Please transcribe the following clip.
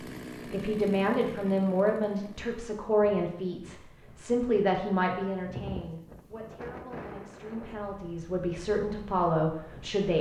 If he demanded from them moribund terpsichorean feats, simply that he might be entertained, what terrible and extreme penalties would be certain to follow should they